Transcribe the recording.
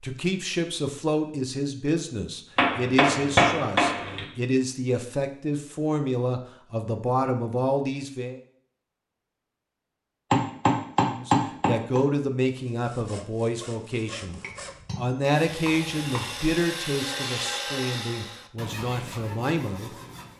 To keep ships afloat is his business. It is his trust. It is the effective formula of the bottom of all these values that go to the making up of a boy's vocation. On that occasion, the bitter taste of a stranding was not for my mouth.